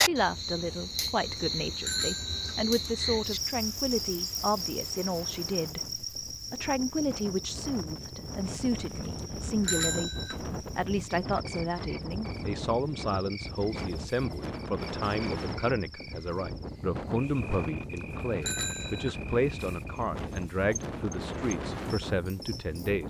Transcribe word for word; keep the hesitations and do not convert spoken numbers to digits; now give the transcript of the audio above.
She laughed a little, quite good-naturedly, and with the sort of tranquillity obvious in all she did. A tranquillity which soothed and suited me singularly. At least I thought so that evening. A solemn silence holds the assembly, for the time of the Karanik has arrived. Rakundum Pavi in clay, which is placed on a cart and dragged through the streets for seven to ten days.